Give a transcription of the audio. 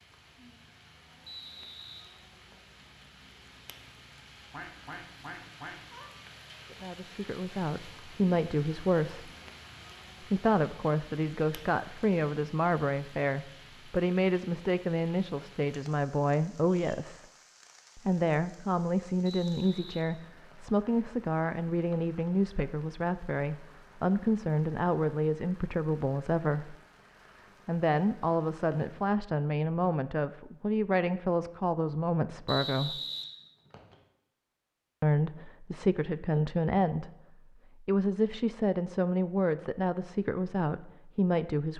The secret was out. He might do his worst. He thought, of course, that he'd go scot-free over this Marbury affair, but he made his mistake in the initial stages, my boy. Oh, yes. And there, calmly seated in an easy-chair, smoking a cigar and reading an evening newspaper, was Rathbury, unconcerned and outwardly as imperturbable as ever. And then, all of a sudden, it flashed on me in a moment of, what do you writing fellows call those moments, Spargo? Learned the secret had come to an end. It was as if she said in so many words that now the secret was out, he might do his